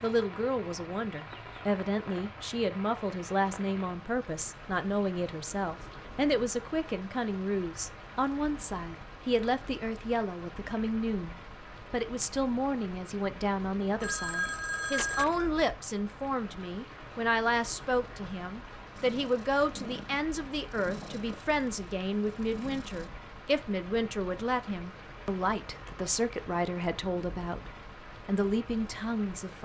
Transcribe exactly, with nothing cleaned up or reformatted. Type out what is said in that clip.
The little girl was a wonder. Evidently, she had muffled his last name on purpose, not knowing it herself. And it was a quick and cunning ruse. On one side, he had left the earth yellow with the coming noon, but it was still morning as he went down on the other side. His own lips informed me, when I last spoke to him, that he would go to the ends of the earth to be friends again with Midwinter, if Midwinter would let him. The light that the circuit rider had told about, and the leaping tongues of